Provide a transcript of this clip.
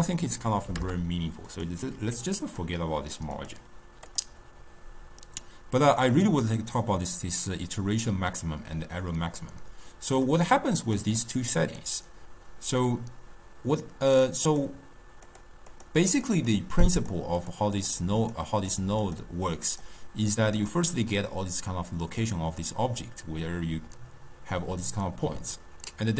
I think it's kind of very meaningful. So let's just forget about this margin. But I really would like to talk about this iteration maximum and the error maximum. So what happens with these two settings? So basically the principle of how this node works is that you firstly get all this kind of location of this object where you have all these kind of points, and